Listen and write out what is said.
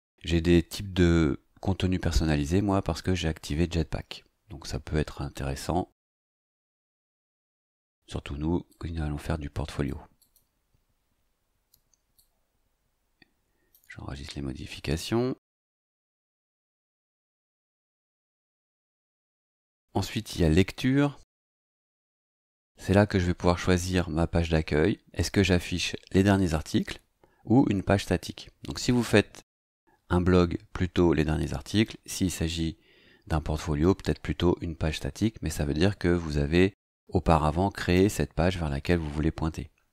J'ai des types de contenu personnalisé, moi, parce que j'ai activé Jetpack. Donc ça peut être intéressant. Surtout nous, quand nous allons faire du portfolio. J'enregistre les modifications. Ensuite, il y a lecture. C'est là que je vais pouvoir choisir ma page d'accueil. Est-ce que j'affiche les derniers articles ou une page statique? Donc si vous faites un blog, plutôt les derniers articles. S'il s'agit d'un portfolio, peut-être plutôt une page statique, mais ça veut dire que vous avez auparavant créé cette page vers laquelle vous voulez pointer.